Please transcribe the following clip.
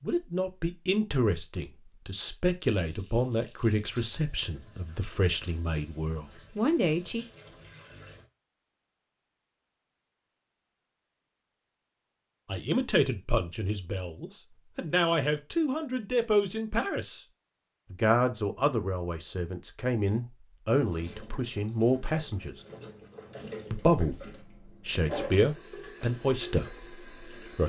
Would it not be interesting to speculate upon that critic's reception of the freshly made world? One day, I imitated Punch and his bells, and now I have 200 depots in Paris. The guards or other railway servants came in only to push in more passengers. Bubble, Shakespeare, and oyster.